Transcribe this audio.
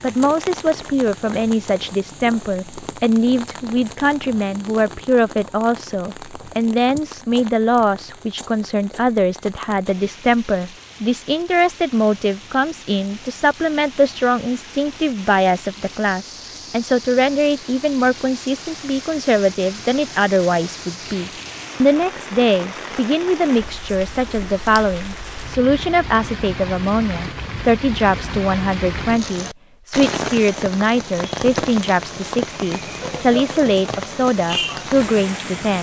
But Moses was pure from any such distemper, and lived with countrymen who were pure of it also, and thence made the laws which concerned others that had the distemper. This interested motive comes in to supplement the strong instinctive bias of the class, and so to render it even more consistently conservative than it otherwise would be. The next day, begin with a mixture such as the following: solution of acetate of ammonia, 30 drops to 120, sweet spirits of nitre, 15 drops to 60, salicylate of soda, 2 grains to 10.